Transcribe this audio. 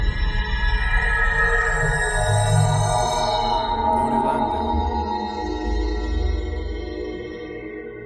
(no speech)